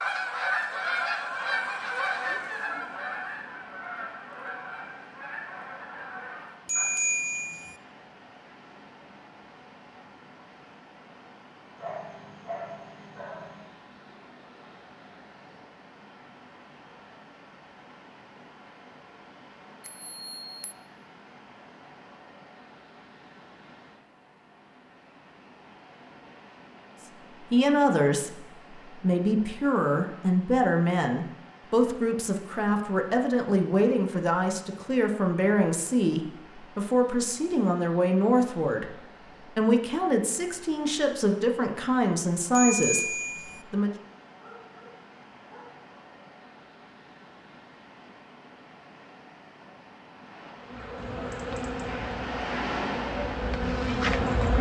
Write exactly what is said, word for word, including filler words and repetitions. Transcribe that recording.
He and others may be purer and better men. Both groups of craft were evidently waiting for the ice to clear from Bering Sea before proceeding on their way northward, and we counted sixteen ships of different kinds and sizes. The